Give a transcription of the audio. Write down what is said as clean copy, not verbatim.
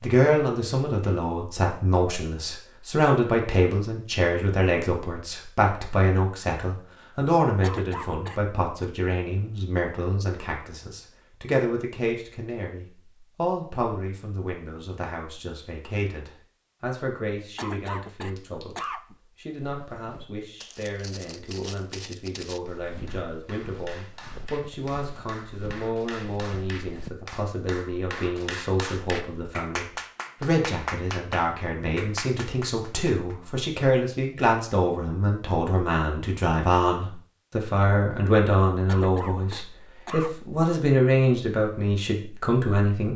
The girl on the summit of the lawn sat motionless, surrounded by tables and chairs with their legs upwards, backed by an oak settle, and ornamented in front by pots of geraniums, myrtles, and cactuses, together with a caged canary, all probably from the windows of the house just vacated. As for Grace, she began to feel troubled. She did not perhaps wish there and then to unambitiously devote her life to Giles Winterborne, but she was conscious of more and more uneasiness at the possibility of being the social hope of the family. The red-jacketed and dark-haired maiden seemed to think so too, for she carelessly glanced over him and told her man to drive on the fire, and went on in a low voice: "If what has been arranged about me should come to anything,